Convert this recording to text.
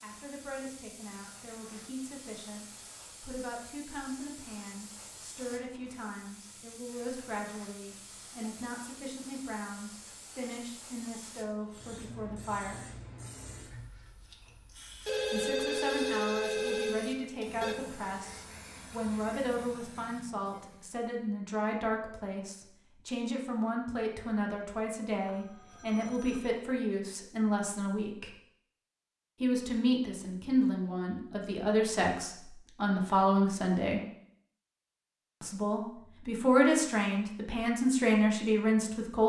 After the bread is taken out, there will be heat sufficient. Put about 2 pounds in a pan, stir it a few times. It will roast gradually, and if not sufficiently brown, finish in the stove or before the fire. In 6 or 7 hours, it will be ready to take out of the press. When rub it over with fine salt, set it in a dry, dark place. Change it from one plate to another twice a day, and it will be fit for use in less than a week. He was to meet this enkindling one of the other sex on the following Sunday. Before it is strained, the pans and strainer should be rinsed with cold